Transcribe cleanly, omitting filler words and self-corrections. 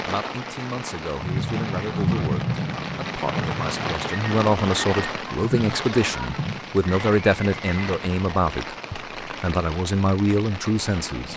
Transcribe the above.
About 18 months ago, he was feeling rather overworked. Partly at my suggestion, he went off on a sort of roving expedition with no very definite end or aim about it, and that I was in my real and true senses.